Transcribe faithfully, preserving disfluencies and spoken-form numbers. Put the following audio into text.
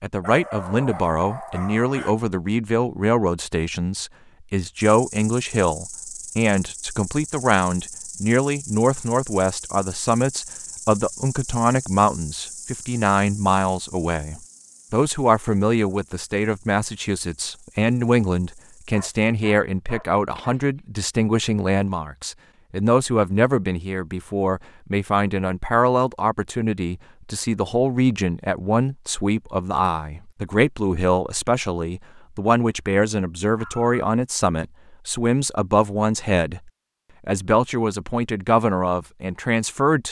At the right of Lindaborough and nearly over the Reedville Railroad stations is Joe English Hill, and to complete the round, nearly north-northwest are the summits of the Unkatonic Mountains, fifty-nine miles away. Those who are familiar with the state of Massachusetts and New England can stand here and pick out a hundred distinguishing landmarks, and those who have never been here before may find an unparalleled opportunity to see the whole region at one sweep of the eye. The Great Blue Hill especially, the one which bears an observatory on its summit, swims above one's head. As Belcher was appointed governor of and transferred